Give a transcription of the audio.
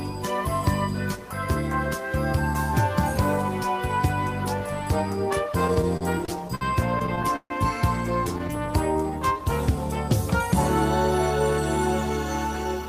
(no speech)